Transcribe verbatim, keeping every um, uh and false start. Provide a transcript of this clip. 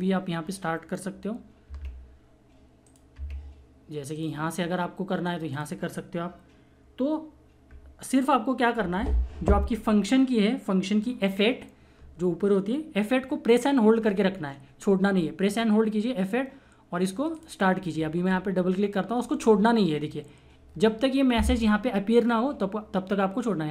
भी आप यहाँ पे स्टार्ट कर सकते हो। जैसे कि यहाँ से अगर आपको करना है तो यहाँ से कर सकते हो आप। तो सिर्फ आपको क्या करना है, जो आपकी फंक्शन की है, फंक्शन की एफ एट जो ऊपर होती है, एफ एट को प्रेस एंड होल्ड करके रखना है, छोड़ना नहीं है। प्रेस एंड होल्ड कीजिए एफ एट और इसको स्टार्ट कीजिए। अभी मैं यहाँ पे डबल क्लिक करता हूँ, उसको छोड़ना नहीं है। देखिए जब तक ये मैसेज यहाँ पे अपीयर ना हो तब तब तक आपको छोड़ना है।